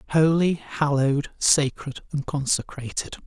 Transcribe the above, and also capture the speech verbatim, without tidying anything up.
holy, hallowed, sacred and consecrated.